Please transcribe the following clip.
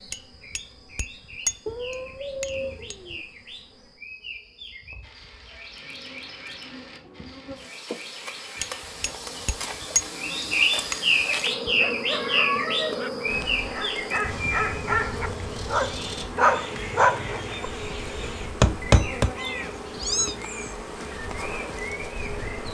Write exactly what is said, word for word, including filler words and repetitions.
(no speech)